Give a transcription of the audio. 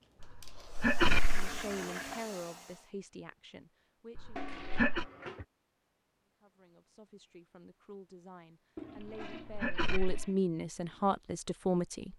Shame and terror of this hasty action, which uncovering of sophistry from the cruel design, and laid it bare in all its meanness and heartless deformity.